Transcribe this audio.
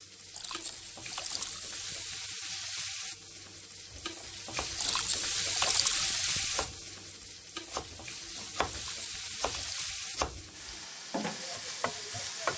(no speech)